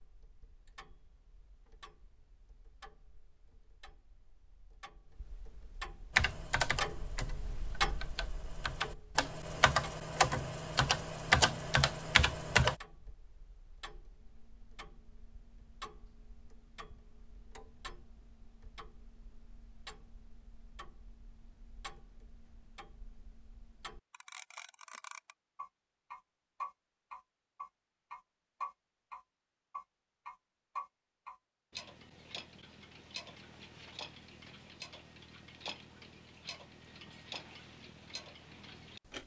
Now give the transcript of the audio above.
(no speech)